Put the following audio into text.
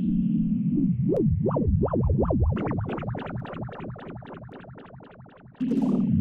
(no speech)